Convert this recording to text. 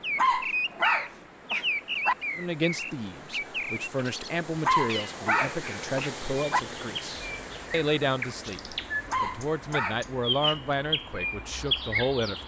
against Thebes, which furnished ample materials for the epic and tragic poets of Greece. They lay down to sleep, but towards midnight were alarmed by an earthquake which shook the whole edifice.